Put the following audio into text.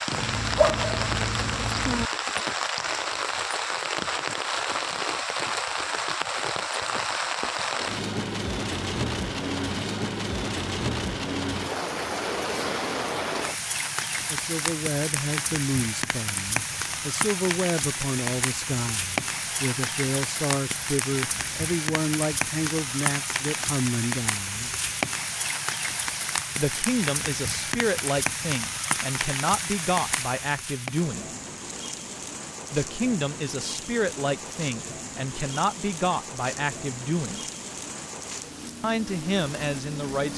A silver web has the moon spun, a silver web upon all the sky, where the frail stars quiver, every one like tangled gnats that hum and die. The kingdom is a spirit-like thing, and cannot be got by active doing. The kingdom is a spirit-like thing, and cannot be got by active doing. Find to him as in the rights